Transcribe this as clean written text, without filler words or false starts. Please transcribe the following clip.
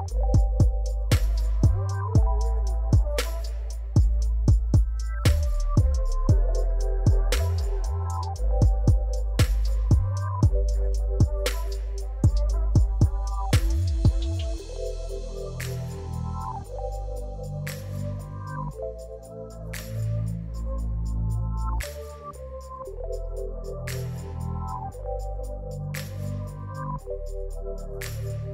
(no speech)